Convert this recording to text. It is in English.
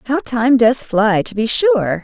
How time does fly, to be sure.